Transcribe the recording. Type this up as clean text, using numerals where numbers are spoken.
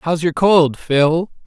How's your cold, Phil?